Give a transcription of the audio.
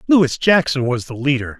Lewis Jackson was the leader.